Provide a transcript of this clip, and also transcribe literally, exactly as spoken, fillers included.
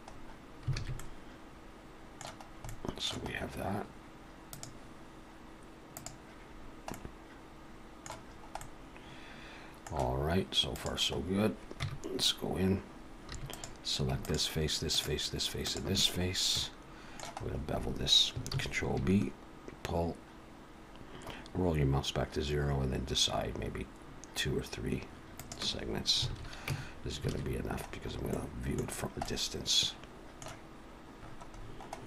So we have that. All right, so far so good. Let's go in, select this face, this face, this face, and this face. We're going to bevel this. Control B, pull, roll your mouse back to zero, and then decide maybe two or three segments is going to be enough because I'm going to view it from a distance.